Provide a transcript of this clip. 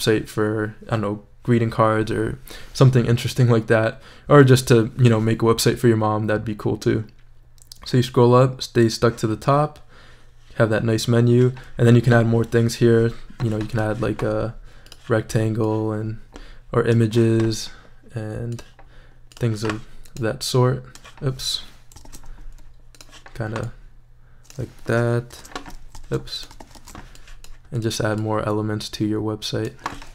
website for, I don't know, greeting cards or something interesting like that, or just to, you know, make a website for your mom, that'd be cool too. So you scroll up, stay stuck to the top, have that nice menu, and then you can add more things here. You know, you can add like a rectangle or images and things of that sort. Oops. Kind of like that. Oops. And just add more elements to your website.